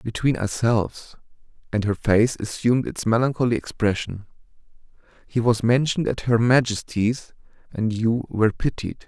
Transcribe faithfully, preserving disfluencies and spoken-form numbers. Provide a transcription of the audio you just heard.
between ourselves, and her face assumed its melancholy expression. He was mentioned at Her Majesty's, and you were pitied.